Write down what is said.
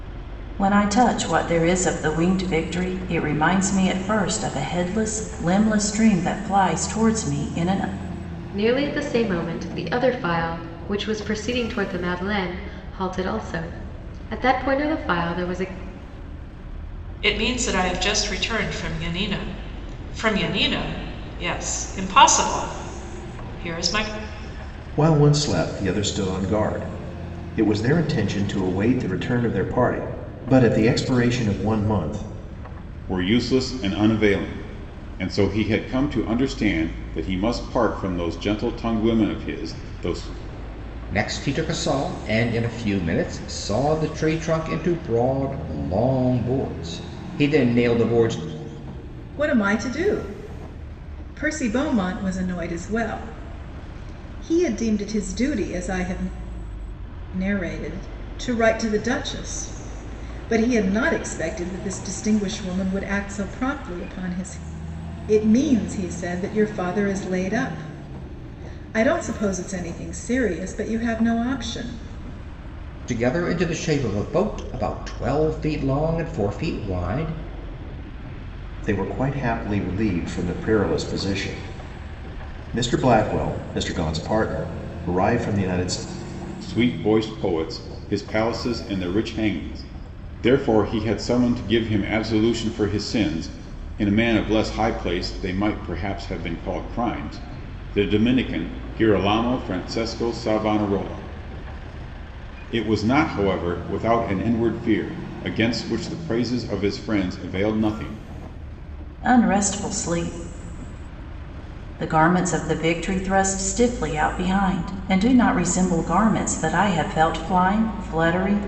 When I touch what there is of the winged victory, it reminds me at first of a headless, limbless dream that flies towards me in an... Nearly at the same moment, the other file, which was proceeding toward the Madeleine, halted also. At that point of the file there was a... It means that I have just returned from Yanina. From Yanina? Yes. Impossible. Here is my... While one slept, the other stood on guard. It was their intention to await the return of their party, but at the expiration of 1 month... were useless and unavailing, and so he had come to understand that he must part from those gentle-tongued women of his, those... Next he took a saw, and in a few minutes sawed the tree trunk into broad, long boards. He then nailed the boards... What am I to do? Percy Beaumont was annoyed as well. He had deemed it his duty, as I have narrated, to write to the Duchess, but he had not expected that this distinguished woman would act so promptly upon his... It means, he said, that your father is laid up. I don't suppose it's anything serious, but you have no option. Together into the shape of a boat about 12 feet long and 4 feet wide. They were quite happily relieved from the perilous position. Mr. Blackwell, Mr. Gaunt's partner, arrived from the United States. Sweet-voiced poets, his palaces and their rich hangings. Therefore he had someone to give him absolution for his sins. In a man of less high place they might perhaps have been called crimes. The Dominican, Girolamo Francesco Savonarola. It was not, however, without an inward fear, against which the praises of his friends availed nothing. Unrestful sleep. The garments of the victory thrust stiffly out behind, and do not resemble garments that I have felt flying, fluttering,